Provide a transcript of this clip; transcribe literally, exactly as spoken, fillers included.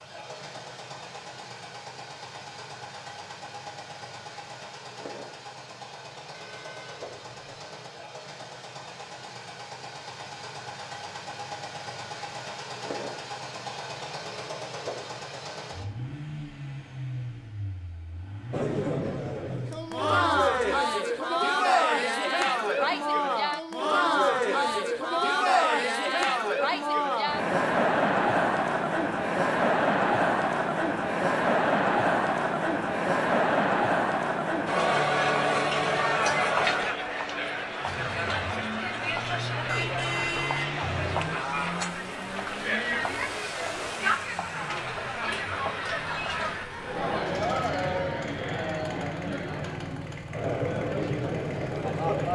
(no speech)